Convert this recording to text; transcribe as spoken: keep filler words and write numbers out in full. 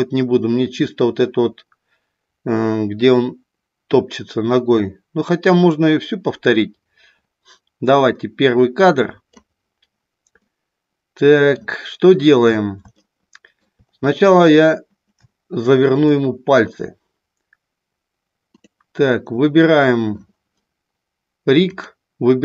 не буду. Мне чисто вот это вот, где он топчется ногой. Ну, хотя можно и всю повторить. Давайте первый кадр. Так, что делаем? Сначала я заверну ему пальцы. Так, выбираем риг. Выбираем